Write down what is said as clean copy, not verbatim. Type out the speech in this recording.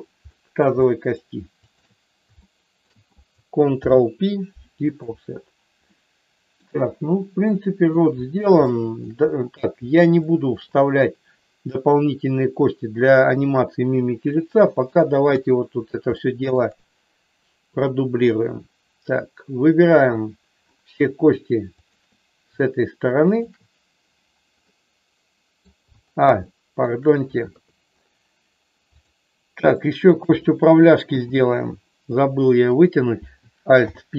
тазовой кости. Ctrl-P и Preset. Так, ну, в принципе, рот сделан. Так, я не буду вставлять дополнительные кости для анимации мимики лица. Пока давайте вот тут это все дело продублируем. Так, выбираем все кости с этой стороны. Пардоньте. Так, еще кость управляшки сделаем. Забыл я вытянуть. Alt-P.